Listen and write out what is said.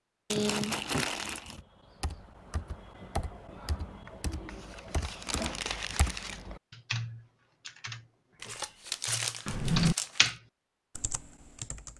(no speech)